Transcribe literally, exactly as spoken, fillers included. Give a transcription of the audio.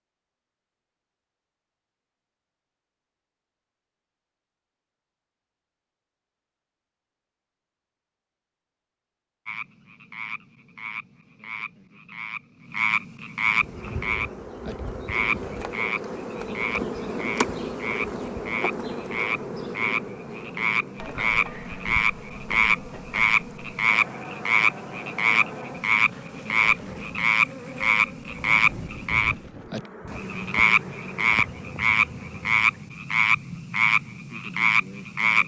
(no speech)